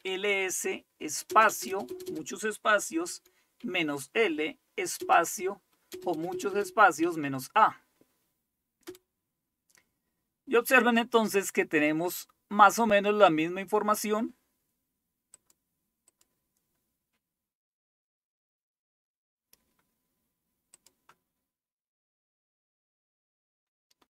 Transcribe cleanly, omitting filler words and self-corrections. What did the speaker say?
ls espacio, muchos espacios, menos l espacio o muchos espacios menos a. Y observen entonces que tenemos más o menos la misma información.